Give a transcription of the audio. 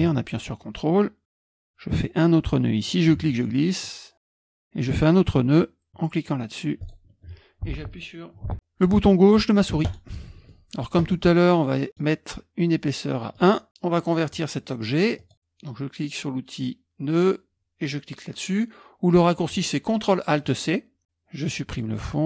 Et en appuyant sur CTRL, je fais un autre nœud ici, je clique, je glisse, et je fais un autre nœud en cliquant là-dessus, et j'appuie sur le bouton gauche de ma souris. Alors comme tout à l'heure, on va mettre une épaisseur à 1, on va convertir cet objet, donc je clique sur l'outil nœud, et je clique là-dessus, ou le raccourci c'est CTRL-ALT-C, je supprime le fond,